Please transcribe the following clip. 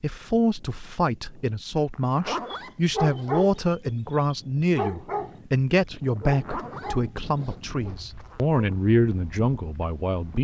If forced to fight in a salt marsh, you should have water and grass near you, and get your back to a clump of trees. Born and reared in the jungle by wild beasts,